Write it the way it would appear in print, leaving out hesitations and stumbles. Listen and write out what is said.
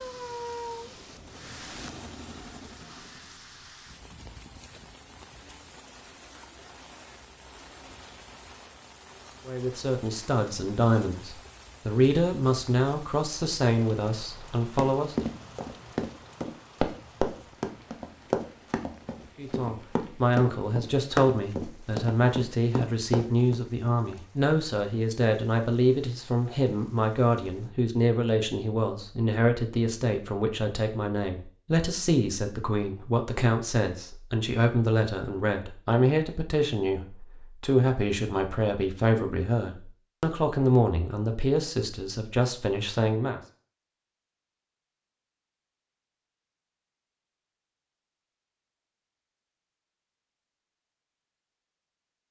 Way with certain studs and diamonds. The reader must now cross the Seine with us and follow us. Guiton, my uncle, has just told me that Her Majesty had received news of the army. No, sir, he is dead, and I believe it is from him my guardian, whose near relation he was, inherited the estate from which I take my name. Let us see, said the queen, what the count says, and she opened the letter and read. I am here to petition you. Too happy should my prayer be favourably heard. 1 o'clock in the morning, and the pious sisters have just finished saying mass.